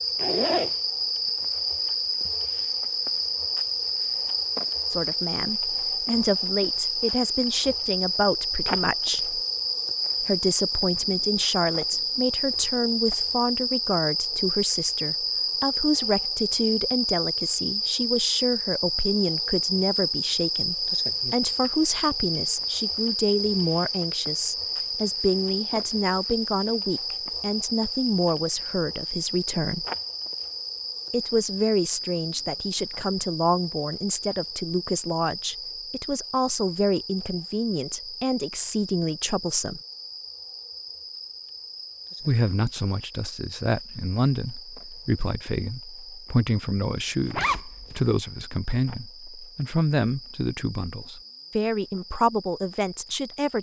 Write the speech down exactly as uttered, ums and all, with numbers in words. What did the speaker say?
sort of man, and of late it has been shifting about pretty much. Her disappointment in Charlotte made her turn with fonder regard to her sister, of whose rectitude and delicacy she was sure her opinion could never be shaken, and for whose happiness she grew daily more anxious, as Bingley had now been gone a week, and nothing more was heard of his return. It was very strange that he should come to Longbourn instead of to Lucas Lodge. It was also very inconvenient and exceedingly troublesome. "We have not so much dust as that in London," replied Fagin, pointing from Noah's shoes to those of his companion, and from them to the two bundles. "Very improbable event should ever